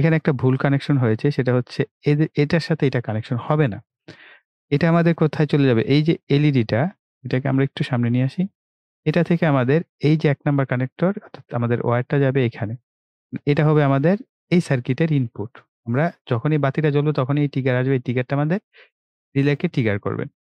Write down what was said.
এখানে একটা ভুল কানেকশন হয়েছে, সেটা হচ্ছে এটার সাথে এটা কানেকশন হবে না। এটা আমাদের কোথায় চলে যাবে? এই যে এলইডিটা, এটাকে আমরা একটু সামনে নিয়ে আসি। এটা থেকে আমাদের এই যে 1 নাম্বার কানেক্টর, অর্থাৎ আমাদের ওয়্যারটা যাবে এখানে। এটা হবে আমাদের এই সার্কিটের ইনপুট। আমরা যখনই বাতিটা জ্বলবে তখনই এই ট্রিগার আসবে। এই ট্রিগারটা আমাদের রিলেকে ট্রিগার করবে।